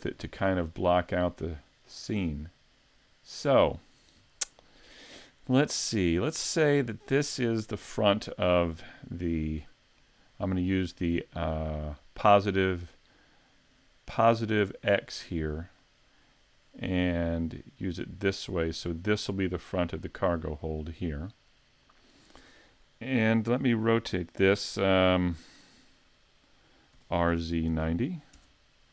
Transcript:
to kind of block out the scene. So let's see. Let's say that this is the front of the, I'm going to use the positive X here and use it this way. So this will be the front of the cargo hold here. And let me rotate this RZ90.